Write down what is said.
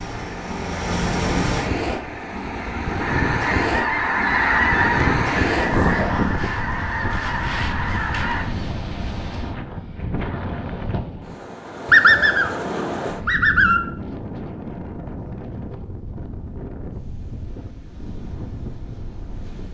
(no speech)